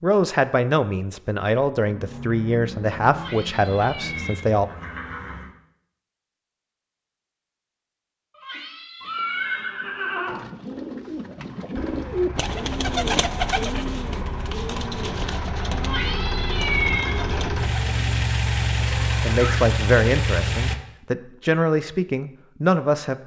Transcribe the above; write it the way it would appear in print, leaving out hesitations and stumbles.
Rose had by no means been idle during the 3 years and a half which had elapsed since they all... It makes life very interesting that, generally speaking, none of us have